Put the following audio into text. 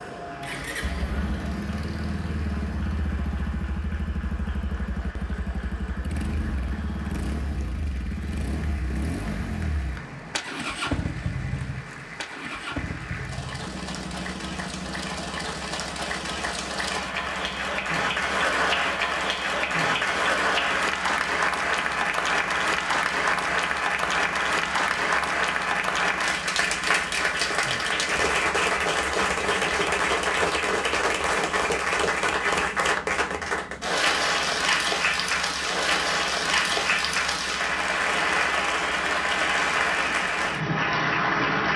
(no speech)